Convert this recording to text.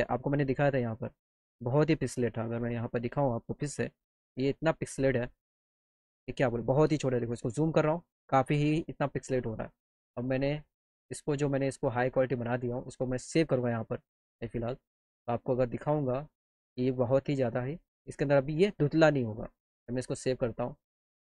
आपको मैंने दिखाया था यहाँ पर, बहुत ही पिक्सेलेट था। अगर मैं यहाँ पर दिखाऊँ आपको फिर से, ये इतना पिक्सेलेट है कि क्या बोले, बहुत ही छोटा। देखो इसको जूम कर रहा हूँ, काफ़ी ही इतना पिक्सेलेट हो रहा है। अब मैंने इसको हाई क्वालिटी बना दिया हूँ, इसको मैं सेव करूँगा यहाँ पर फ़िलहाल। तो आपको अगर दिखाऊँगा ये बहुत ही ज़्यादा है, इसके अंदर अभी ये धुंधला नहीं होगा। मैं इसको सेव करता हूँ,